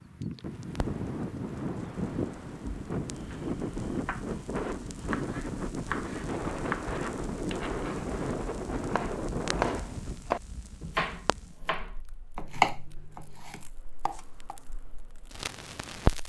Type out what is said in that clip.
(no speech)